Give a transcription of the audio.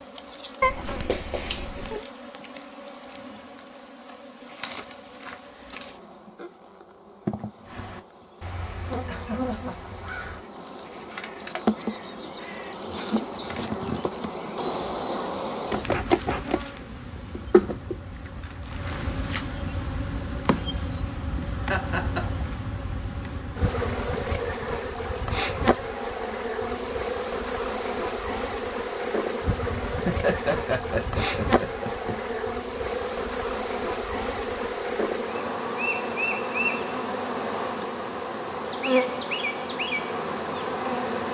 (no speech)